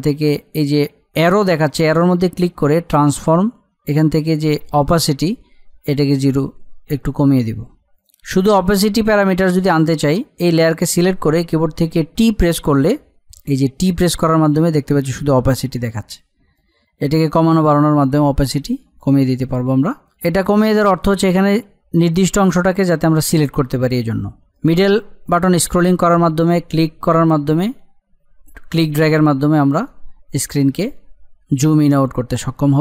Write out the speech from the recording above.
থেকে এই যে অ্যারো দেখাচ্ছে, অ্যারোর মধ্যে ক্লিক করে ট্রান্সফর্ম, এখান থেকে যে অপাসিটি এটাকে 0 একটু কমিয়ে দিব। শুধু অপাসিটি প্যারামিটার যদি আনতে চাই, এই লেয়ারকে সিলেক্ট করে কিবোর্ড থেকে টি প্রেস করলে, এই যে টি প্রেস করার মাধ্যমে দেখতে পাচ্ছি শুধু অপাসিটি দেখাচ্ছে। এটাকে কমানো বাড়ানোর মাধ্যমে অপাসিটি কমিয়ে দিতে পারবো আমরা। এটা কমিয়ে দেওয়ার অর্থ হচ্ছে এখানে নির্দিষ্ট অংশটাকে যাতে আমরা সিলেক্ট করতে পারি। এই জন্য মিডল বাটন স্ক্রলিং করার মাধ্যমে, ক্লিক করার মাধ্যমে, ক্লিক ড্র্যাগের মাধ্যমে আমরা স্ক্রিনকে জুম ইন আউট করতে সক্ষম হব।